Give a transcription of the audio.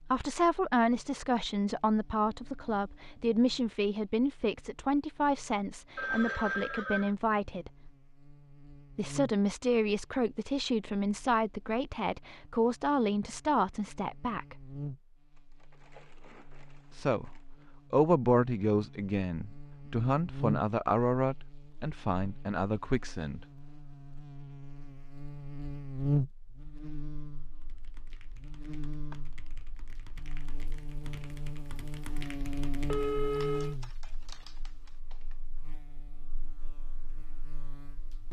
After several earnest discussions on the part of the club, the admission fee had been fixed at 25 cents and the public had been invited. This sudden mysterious croak that issued from inside the great head caused Arline to start and step back. So, overboard he goes again, to hunt for another Ararat and find another quicksand.